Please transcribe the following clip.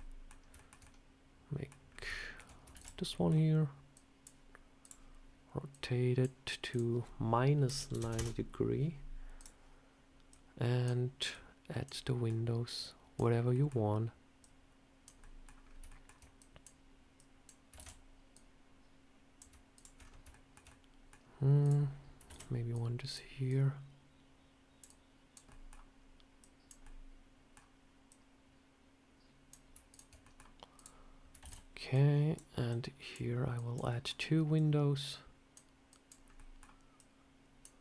Make this one here. Rotate it to -90 degrees. And add the windows whatever you want. Maybe one just here. Okay, and here I will add 2 windows.